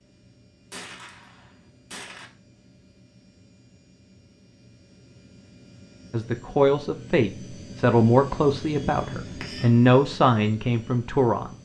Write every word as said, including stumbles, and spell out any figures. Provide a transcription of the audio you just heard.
As the coils of fate settled more closely about her, and no sign came from Turon,